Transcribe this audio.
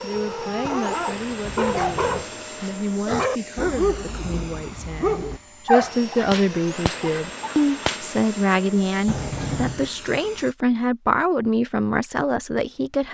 They were praying that Freddie wasn't bullied, and that he wanted to be covered with the clean white sand, just as the other bathers did. Said Raggedy Ann, that the stranger friend had borrowed me from Marcella so that he could